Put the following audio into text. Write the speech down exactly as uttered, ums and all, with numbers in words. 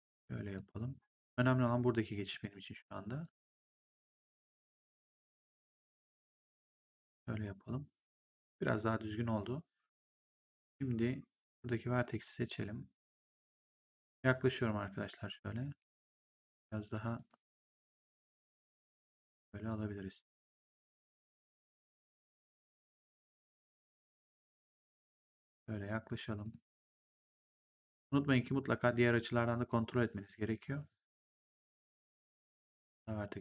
Şöyle yapalım. Önemli olan buradaki geçiş benim için şu anda. Şöyle yapalım. Biraz daha düzgün oldu. Şimdi buradaki vertex'i seçelim. Yaklaşıyorum arkadaşlar şöyle. Biraz daha böyle alabiliriz. Böyle yaklaşalım. Unutmayın ki mutlaka diğer açılardan da kontrol etmeniz gerekiyor. Vertex